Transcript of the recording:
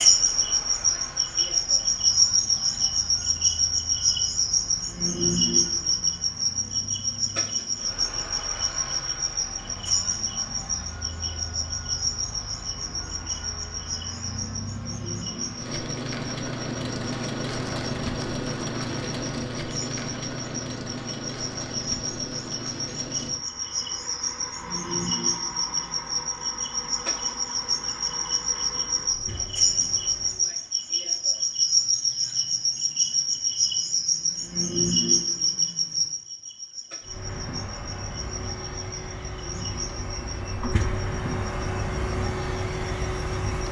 (no speech)